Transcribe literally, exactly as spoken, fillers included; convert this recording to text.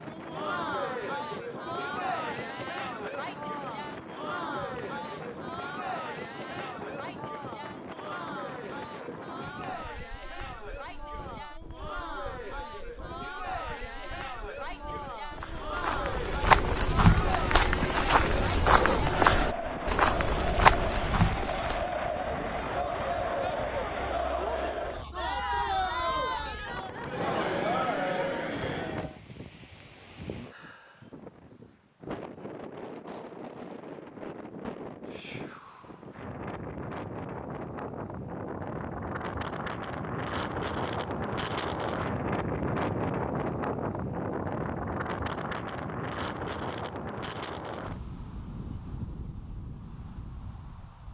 (no speech)